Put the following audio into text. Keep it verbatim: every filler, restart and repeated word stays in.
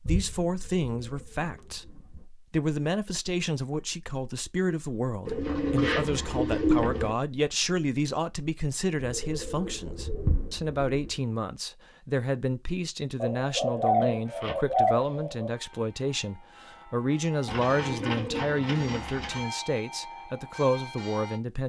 These four things were facts. They were the manifestations of what she called the spirit of the world, and if others called that power God, yet surely these ought to be considered as his functions. In about eighteen months, there had been pieced into the national domain for quick development and exploitation a region as large as the entire Union of thirteen states at the close of the War of Independence.